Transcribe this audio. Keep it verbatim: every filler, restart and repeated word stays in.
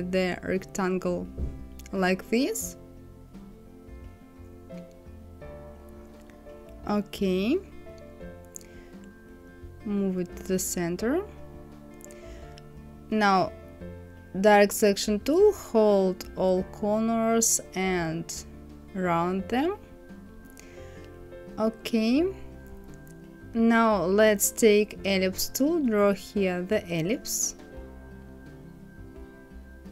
the rectangle like this. Okay, move it to the center. Now direct selection tool, hold all corners and round them. Okay, now let's take ellipse tool, draw here the ellipse.